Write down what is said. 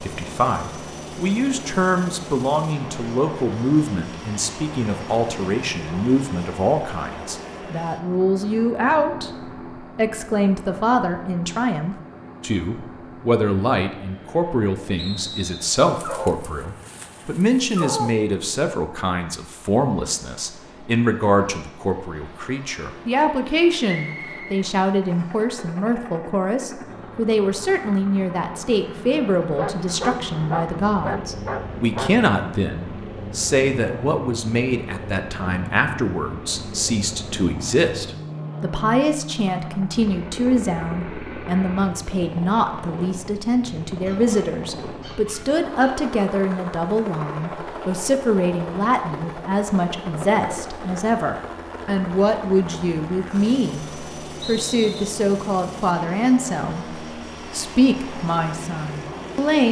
55. We use terms belonging to local movement in speaking of alteration and movement of all kinds. That rules you out, exclaimed the father in triumph. 2. Whether light in corporeal things is itself corporeal, but mention is made of several kinds of formlessness in regard to the corporeal creature. The application, they shouted in hoarse and mirthful chorus, for they were certainly near that state favorable to destruction by the gods. We cannot, then, say that what was made at that time afterwards ceased to exist. The pious chant continued to resound, and the monks paid not the least attention to their visitors, but stood up together in a double line, vociferating Latin with as much zest as ever. "And what would you with me?" pursued the so-called Father Anselm. "Speak, my son."